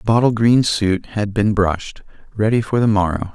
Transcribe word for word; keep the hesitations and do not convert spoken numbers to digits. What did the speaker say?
Bottle Green's suit had been brushed, ready for the morrow.